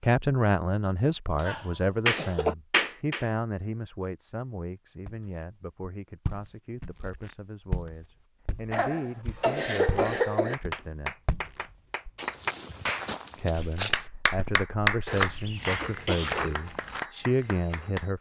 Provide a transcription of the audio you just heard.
Captain Ratlin, on his part, was ever the same. He found that he must wait some weeks even yet before he could prosecute the purpose of his voyage, and indeed he seemed to have lost all interest in it. Cabin. After the conversation just referred to, she again hid her